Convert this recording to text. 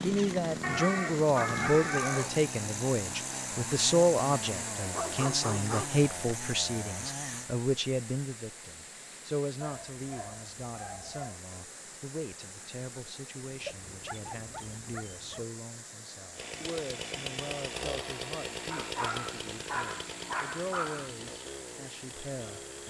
He knew that Joan Garral had boldly undertaken the voyage with the sole object of canceling the hateful proceedings of which he had been the victim, so as not to leave on his daughter and son-in-law the weight of the terrible situation which he had had to endure so long himself. Words Manuela felt his heart beat as if it would burst. The girl arose as she fell,